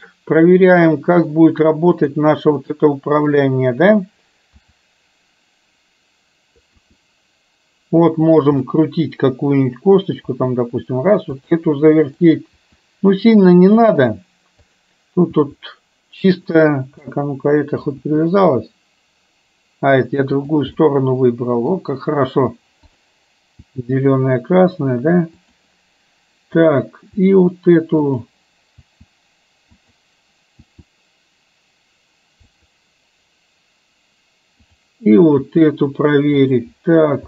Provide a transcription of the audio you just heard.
Проверяем, как будет работать наше вот это управление, да? Вот можем крутить какую-нибудь косточку, там, допустим, раз, вот эту завертеть. Ну, сильно не надо. Тут чисто, как оно-ка это хоть привязалось. А, это я другую сторону выбрал. О, как хорошо. Зеленая, красная, да? Так, и вот эту... И вот эту проверить. Так.